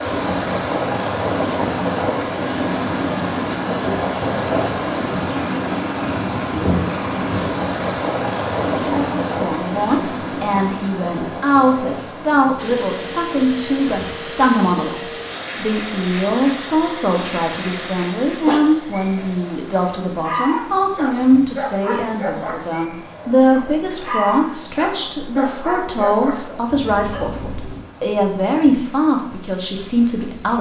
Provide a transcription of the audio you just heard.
Strong one. And he went out with a stout little sucking tube and stung him on the leg. The eels also tried to be friendly, and when he dove to the bottom, called to him to stay and visit with them. The biggest frog stretched the fur toes of his right forefoot. Yeah, very fast because she seemed to be out